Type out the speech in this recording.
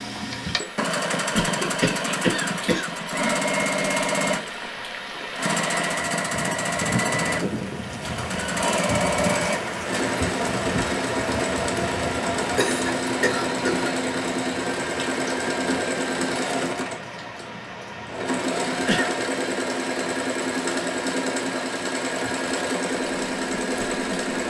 (no speech)